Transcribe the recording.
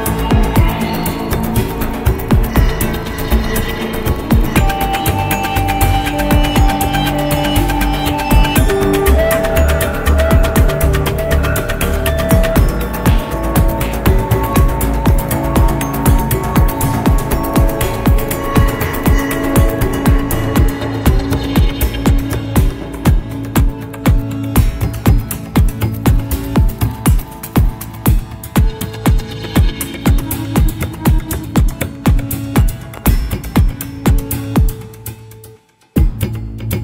(no speech)